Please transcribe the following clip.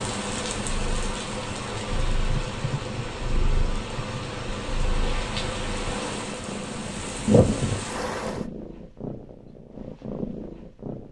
(no speech)